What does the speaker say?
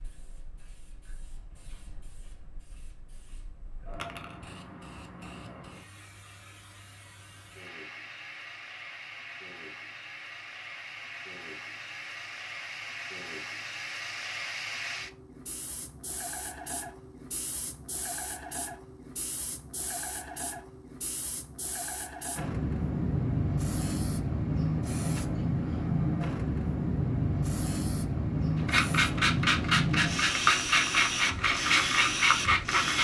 (no speech)